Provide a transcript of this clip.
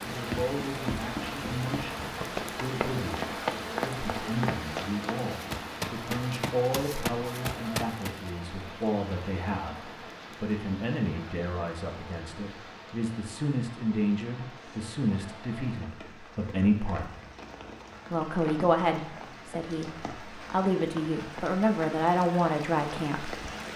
all that they have. But if an enemy dare rise up against it, it is the soonest endangered, the soonest defeated of any part. Well, Cody, go ahead, said he. I'll leave it to you, but remember that I don't want to drag camp.